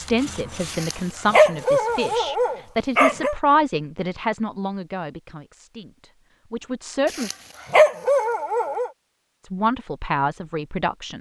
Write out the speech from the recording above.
extensive has been the consumption of this fish that it is surprising that it has not long ago become extinct, which would certainly its wonderful powers of reproduction.